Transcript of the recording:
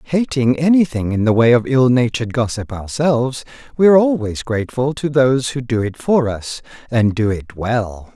Hating anything in the way of ill-natured gossip ourselves, we're always grateful to those who do it for us, and do it well.